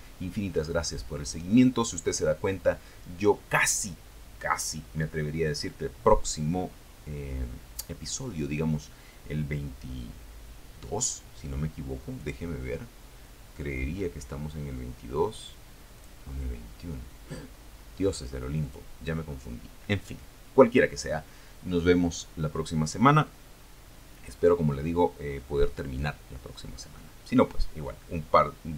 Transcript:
Infinitas gracias por el seguimiento. Si usted se da cuenta, yo casi me atrevería a decir que el próximo episodio, digamos el 22, si no me equivoco, déjeme ver, creería que estamos en el 22 o en el 21. Dioses del Olimpo, ya me confundí. En fin, cualquiera que sea, nos vemos la próxima semana. Espero, como le digo, poder terminar la próxima semana. Si no, pues igual,